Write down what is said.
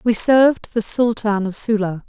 We served the Sultan of Sula.